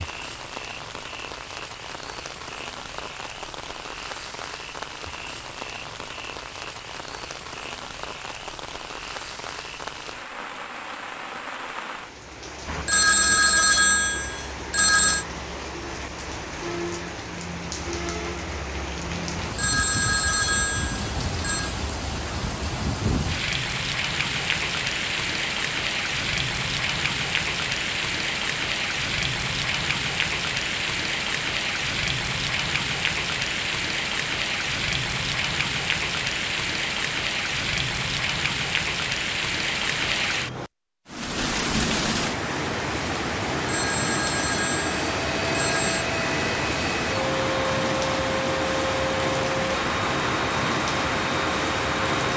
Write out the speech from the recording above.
(no speech)